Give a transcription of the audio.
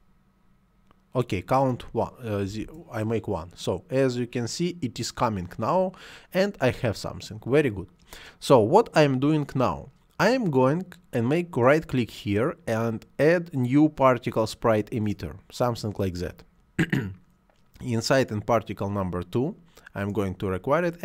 Okay, count one, I make one. So as you can see, it is coming now, and I have something very good. So what I'm doing now, I am going and make right click here and add new particle sprite emitter, something like that. Inside in particle number 2, I'm going to require it